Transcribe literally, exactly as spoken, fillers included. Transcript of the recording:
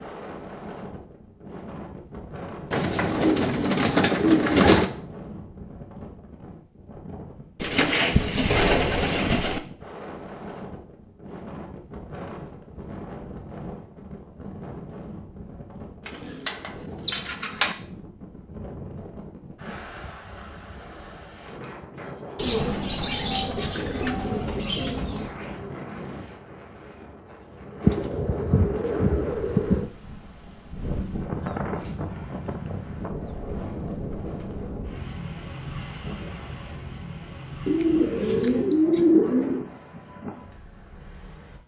(no speech)